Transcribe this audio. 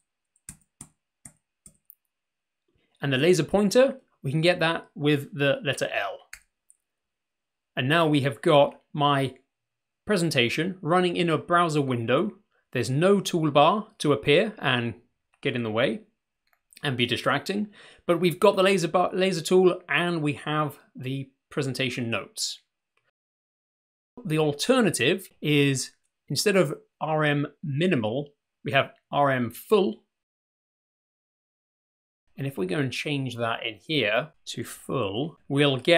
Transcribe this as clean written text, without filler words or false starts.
And the laser pointer, we can get that with the letter L. And now we have got my presentation running in a browser window. There's no toolbar to appear and get in the way and be distracting, but we've got the laser tool and we have the presentation notes. The alternative is, instead of RM minimal, we have RM full. And if we go and change that in here to full, we'll get